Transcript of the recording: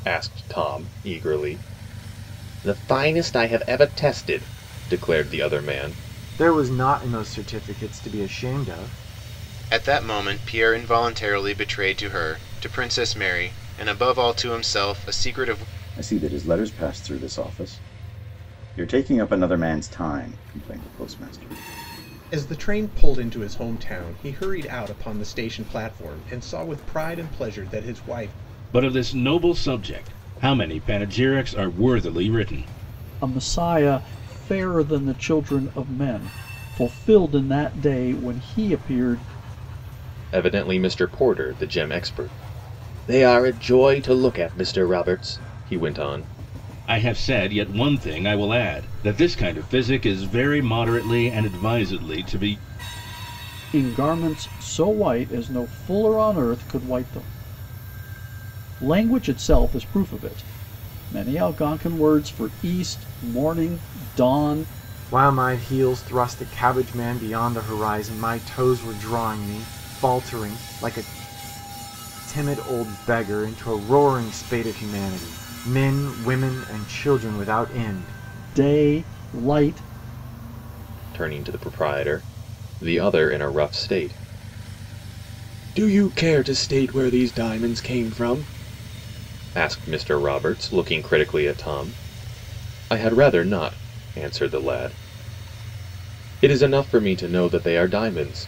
asked Tom, eagerly. "The finest I have ever tested," declared the other man. "There was naught in those certificates to be ashamed of." At that moment Pierre involuntarily betrayed to her, to Princess Mary, and above all to himself, a secret of... "I see that his letters passed through this office." "You're taking up another man's time," complained the postmaster. As the train pulled into his hometown, he hurried out upon the station platform and saw with pride and pleasure that his wife... "But of this noble subject, how many panegyrics are worthily written? A Messiah fairer than the children of men, fulfilled in that day when he appeared." Evidently Mr. Porter, the gem expert. "They are a joy to look at, Mr. Roberts," he went on. "I have said, yet one thing I will add, that this kind of physic is very moderately and advisedly to be... in garments so white as no fuller on earth could white them. Language itself is proof of it. Many Algonquin words for east, morning, dawn. While my heels thrust the cabbage man beyond the horizon, my toes were drawing me, faltering, like a timid old beggar, into a roaring spate of humanity. Men, women, and children without end. Day, light," turning to the proprietor, the other in a rough state. "Do you care to state where these diamonds came from?" asked Mr. Roberts, looking critically at Tom. "I had rather not," answered the lad. "It is enough for me to know that they are diamonds,